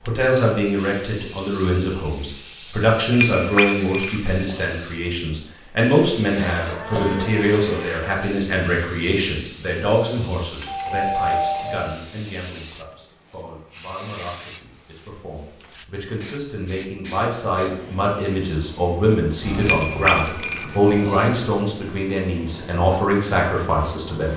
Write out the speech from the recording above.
Hotels are being erected on the ruins of homes. Productions are growing more stupendous than creations, and most men have, for the materials of their happiness and recreation, their dogs and horses, their pipes, guns, and gambling clubs, called Balmarakriti, is performed, which consist in making life-size mud images of women seated on the ground, holding grindstones between their knees and offering sacrifices to them.